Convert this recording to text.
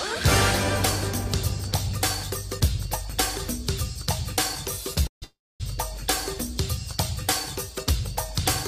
(no speech)